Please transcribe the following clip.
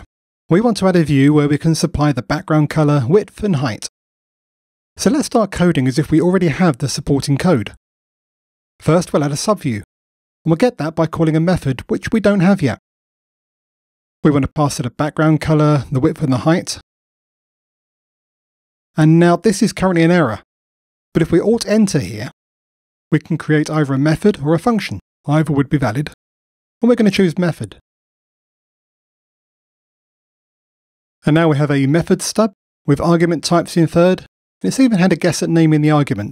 We want to add a view where we can supply the background color, width and height. So let's start coding as if we already have the supporting code. First we'll add a subview, and we'll get that by calling a method which we don't have yet. We want to pass it a background color, the width and the height. And now this is currently an error, but if we Alt-Enter here, we can create either a method or a function. Either would be valid, and we're going to choose method. And now we have a method stub with argument types inferred, and it's even had a guess at naming the argument.